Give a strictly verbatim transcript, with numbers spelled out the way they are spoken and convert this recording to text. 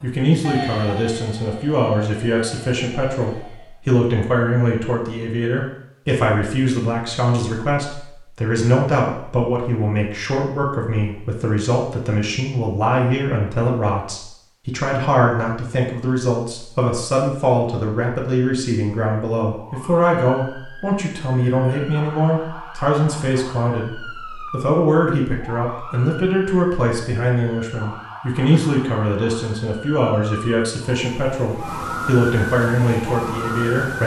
You can easily cover the distance in a few hours if you have sufficient petrol. He looked inquiringly toward the aviator. If I refuse the black scoundrel's request, there is no doubt but what he will make short work of me, with the result that the machine will lie here until it rots. He tried hard not to think of the results of a sudden fall to the rapidly receding ground below. Before I go, won't you tell me you don't hate me anymore? Tarzan's face clouded. Without a word, he picked her up and lifted her to her place behind the Englishman. You can easily cover the distance in a few hours if you have sufficient petrol. He looked inquiringly toward the aviator.